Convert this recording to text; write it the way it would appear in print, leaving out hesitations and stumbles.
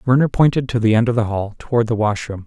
Werner pointed to the end of the hall, toward the washroom.